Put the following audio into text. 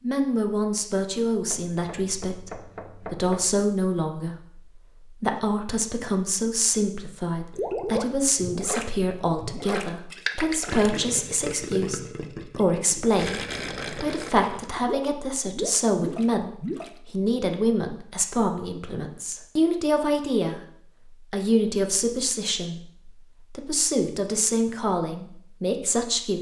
Men were once virtuose in that respect, but are so no longer. The art has become so simplified that it will soon disappear altogether. Its purchase is excused, or explained, by the fact that having a desert to sow with men, he needed women as farming implements. Unity of idea, a unity of superstition, the pursuit of the same calling, make such few